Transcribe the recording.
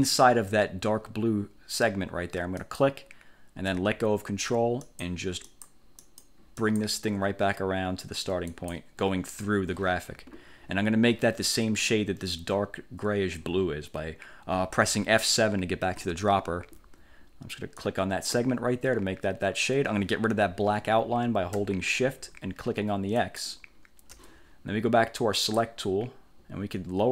inside of that dark blue segment right there. I'm going to click and then let go of control and just bring this thing right back around to the starting point, going through the graphic. And I'm going to make that the same shade that this dark grayish blue is by pressing F7 to get back to the dropper. I'm just going to click on that segment right there to make that shade. I'm going to get rid of that black outline by holding Shift and clicking on the X. And then we go back to our select tool and we could lower